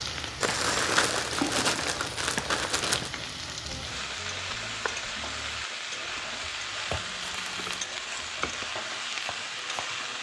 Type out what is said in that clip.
(no speech)